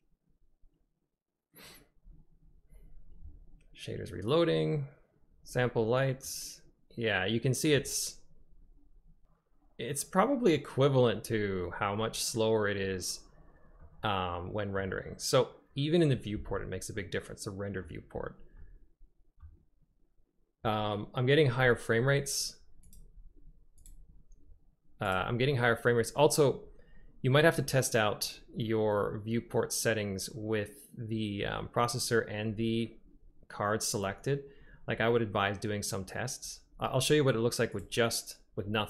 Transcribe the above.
Shaders reloading, sample lights. Yeah, you can see it's probably equivalent to how much slower it is when rendering. So even in the viewport, it makes a big difference, the render viewport. I'm getting higher frame rates. Also, you might have to test out your viewport settings with the processor and the card selected. Like I would advise doing some tests. I'll show you what it looks like with nothing.